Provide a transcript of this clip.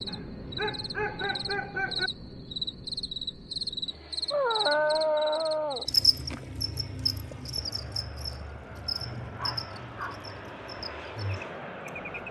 (no speech)